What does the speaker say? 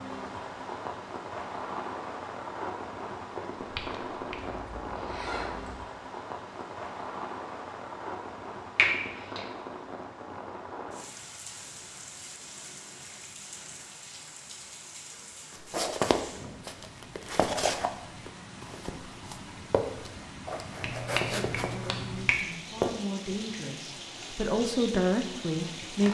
But also directly